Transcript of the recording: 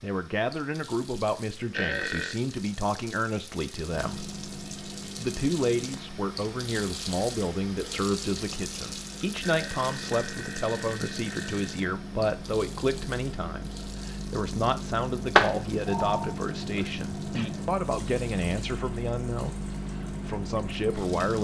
They were gathered in a group about Mr. Jenks, who seemed to be talking earnestly to them. The two ladies were over near the small building that served as the kitchen. Each night Tom slept with the telephone receiver to his ear, but though it clicked many times, there was not sound of the call he had adopted for his station. He thought about getting an answer from the unknown, from some ship or wireless